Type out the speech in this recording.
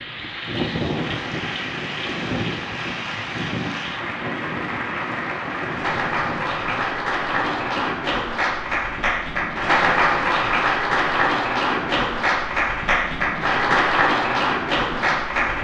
(no speech)